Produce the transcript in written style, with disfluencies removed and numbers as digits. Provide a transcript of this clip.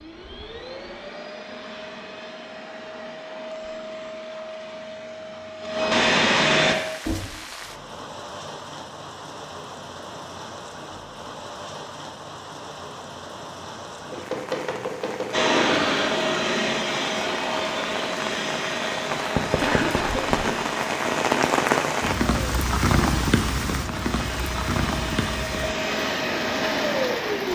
(no speech)